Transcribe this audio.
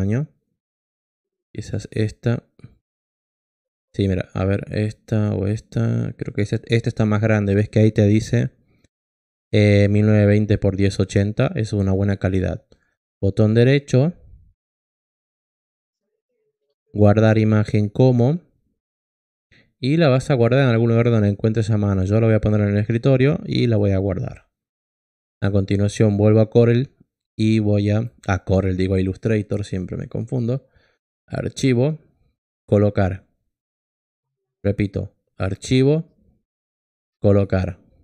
Quizás esta. Sí, mira, a ver, esta o esta. Creo que esta está más grande. ¿Ves que ahí te dice 1920 x 1080? Es una buena calidad. Botón derecho. Guardar imagen como. Y la vas a guardar en algún lugar donde encuentres a mano. Yo la voy a poner en el escritorio y la voy a guardar. A continuación vuelvo a Corel y voy a Corel, digo a Illustrator, siempre me confundo. Archivo, colocar. Repito, archivo, colocar.